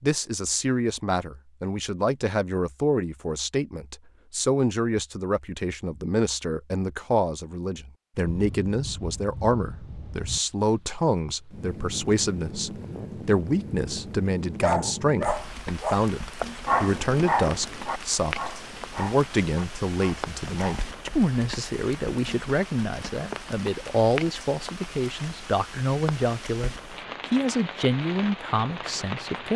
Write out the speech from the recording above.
This is a serious matter, and we should like to have your authority for a statement so injurious to the reputation of the minister and the cause of religion. Their nakedness was their armor, their slow tongues their persuasiveness. Their weakness demanded God's strength, and found it. He returned at dusk, supped, and worked again till late into the night. It's more necessary that we should recognize that, amid all his falsifications, doctrinal and jocular, he has a genuine comic sense of character.